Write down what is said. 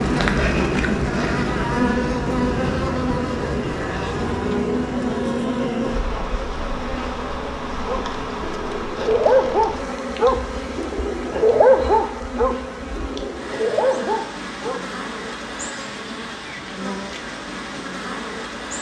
(no speech)